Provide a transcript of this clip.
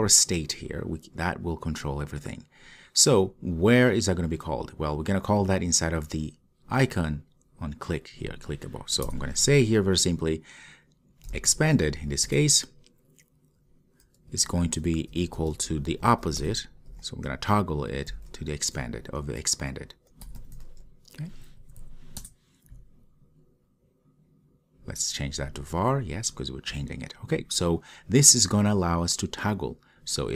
or state here. That will control everything. So where is that going to be called? Well, we're going to call that inside of the icon on click here, clickable. So I'm going to say here very simply, expanded in this case is going to be equal to the opposite. So we're going to toggle it to the expanded of the expanded. Okay. Let's change that to var. Yes, because we're changing it. Okay. So this is going to allow us to toggle. So